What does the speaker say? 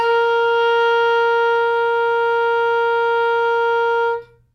(no speech)